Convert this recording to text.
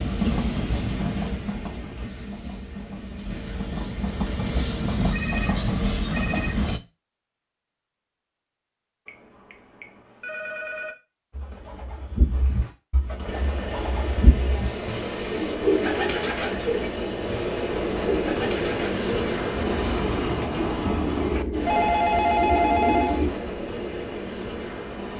(no speech)